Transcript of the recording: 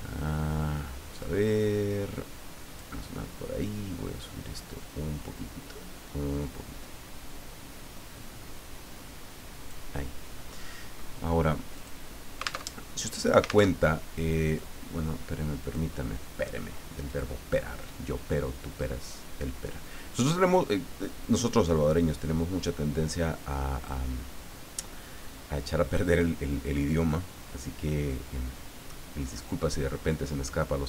Vamos a ver. Vamos a andar por ahí. Voy a subir esto un poquitito. Ahí. Ahora, si usted se da cuenta, bueno, permítame, del verbo perar. Yo pero, tú peras, él pera. Nosotros salvadoreños tenemos mucha tendencia a echar a perder el idioma, así que les disculpa si de repente se me escapa lo